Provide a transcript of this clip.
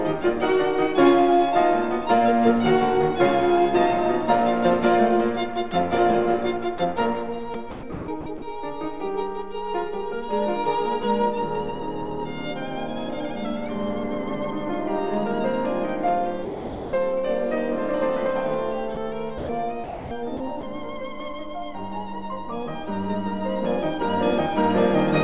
(no speech)